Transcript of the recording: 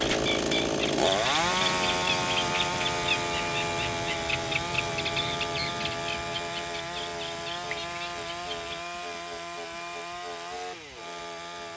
(no speech)